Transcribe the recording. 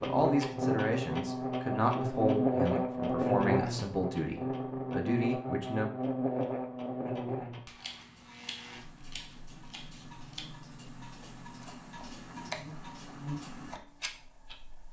But all these considerations could not withhold him from performing a simple duty, a duty which no